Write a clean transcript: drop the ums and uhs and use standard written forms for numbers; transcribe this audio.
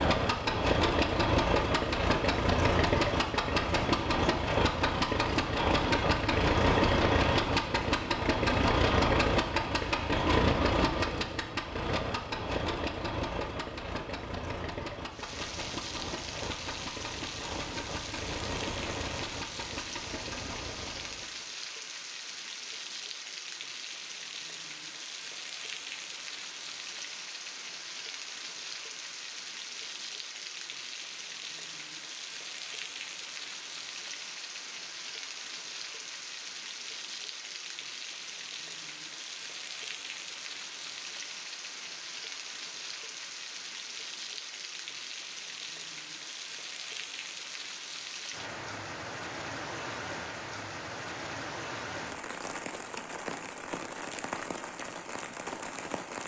(no speech)